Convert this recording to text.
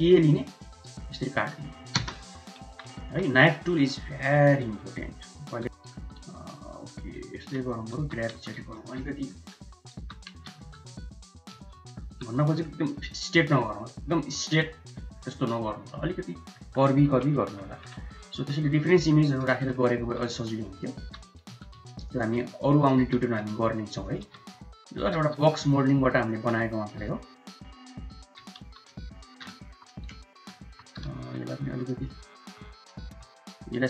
के लिने यसरी काट्ने है knife tool is very important okay यस्तै गरौँ बरु ग्राफ चेक गरौँ अलिकति भन्न खोजेको एकदम स्ट्रेट नगरौँ एकदम स्ट्रेट त्यस्तो नगर्नु अलिकति कर्वी गर्नु होला सो त्यसैले डिफरेन्स इमेजहरु राखेर गरेको भए अझ सजिलो हुन्थ्यो त्यो हामी अरु आउने ट्युटोरियल हामी गर्ने छौं है यो एउटा बक्स मोडलिङबाट हामीले बनाएको मात्रै हो यसलाई पनि अलिकति यसलाई